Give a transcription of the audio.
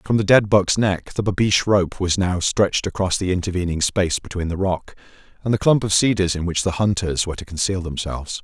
From the dead buck's neck, the babeesh rope was now stretched across the intervening space between the rock and the clump of cedars in which the hunters were to conceal themselves.